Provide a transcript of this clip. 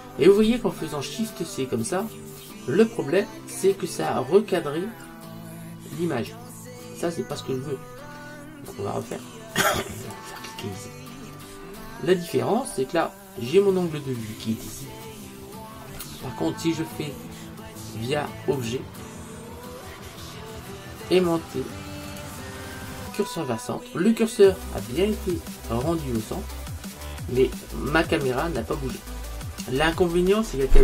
Et vous voyez qu'en faisant Shift C comme ça, le problème c'est que ça a recadré l'image. Ça c'est pas ce que je veux. Donc on va refaire. On va faire cliquer ici. La différence c'est que là j'ai mon angle de vue qui est ici. Par contre si je fais via objet, aimanté, curseur vers centre, le curseur a bien été rendu au centre, mais ma caméra n'a pas bougé. L'inconvénient c'est qu'il y a